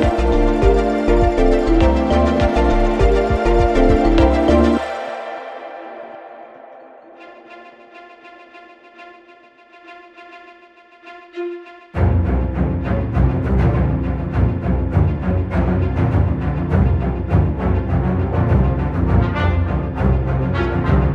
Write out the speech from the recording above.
(no speech)